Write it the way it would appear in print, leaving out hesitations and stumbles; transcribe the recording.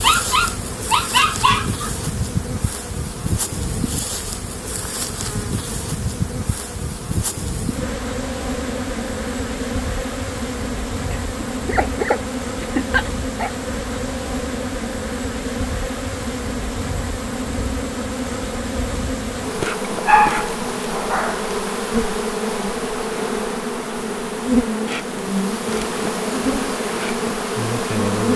(no speech)